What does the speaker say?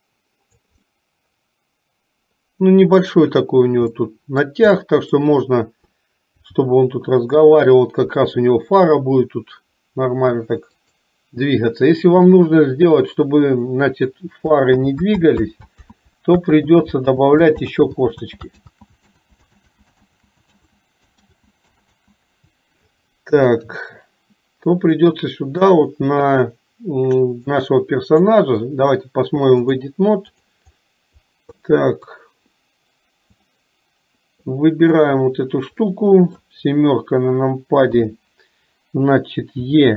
Ну, небольшой такой у него тут натяг, так что можно, чтобы он тут разговаривал, вот как раз у него фара будет тут нормально так двигаться. Если вам нужно сделать, чтобы, значит, фары не двигались, то придется добавлять еще косточки. Так, то придется сюда вот на нашего персонажа. Давайте посмотрим в Edit Mode. Так, выбираем вот эту штуку. 7 на нампаде. Значит, E.